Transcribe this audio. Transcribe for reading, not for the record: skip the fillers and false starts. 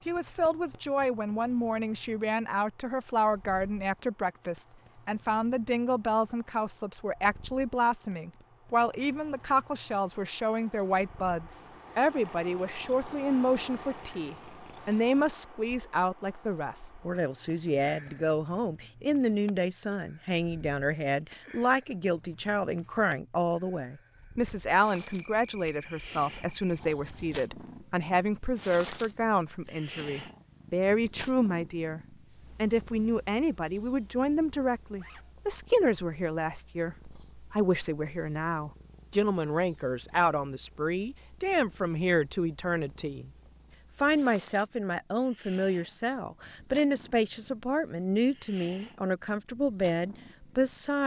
She was filled with joy when one morning she ran out to her flower garden after breakfast and found the dingle bells and cowslips were actually blossoming, while even the cockle shells were showing their white buds. Everybody was shortly in motion for tea, and they must squeeze out like the rest. Poor little Susie had to go home in the noonday sun, hanging down her head like a guilty child and crying all the way. Mrs. Allen congratulated herself as soon as they were seated on having preserved her gown from injury. "Very true, my dear, and if we knew anybody we would join them directly. The Skinners were here last year. I wish they were here now. Gentleman rankers out on the spree, damned from here to eternity. Find myself in my own familiar cell, but in a spacious apartment new to me, on a comfortable bed, beside